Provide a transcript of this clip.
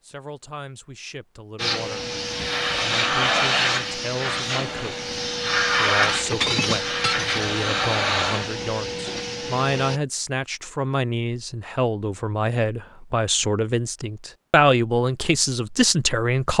Several times we shipped a little water. My breeches and the tails of my coat were all soaking wet before we had gone 100 yards. Mine I had snatched from my knees and held over my head by a sort of instinct, valuable in cases of dysentery and cholera.